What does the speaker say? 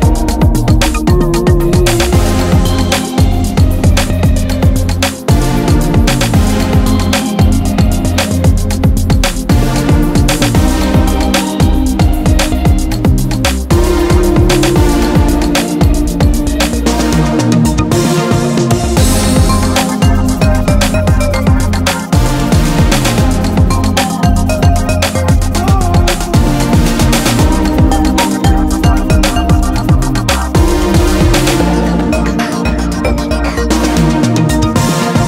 (no speech)